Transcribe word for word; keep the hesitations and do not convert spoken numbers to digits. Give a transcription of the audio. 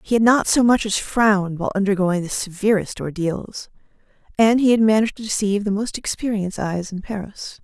He had not so much as frowned while undergoing the severest ordeals, and he had managed to deceive the most experienced eyes in Paris.